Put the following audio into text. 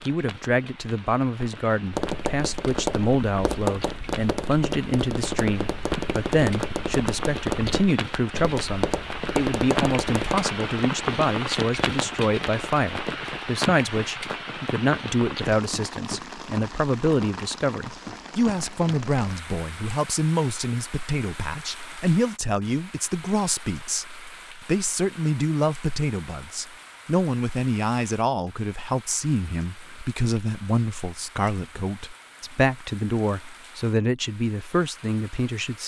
he would have dragged it to the bottom of his garden, past which the Moldau flowed, and plunged it into the stream. But then, should the spectre continue to prove troublesome, it would be almost impossible to reach the body so as to destroy it by fire, besides which, he could not do it without assistance, and the probability of discovery. You ask Farmer Brown's boy who helps him most in his potato patch, and he'll tell you it's the grosbeaks. They certainly do love potato bugs. No one with any eyes at all could have helped seeing him because of that wonderful scarlet coat. It's back to the door, so that it should be the first thing the painter should see.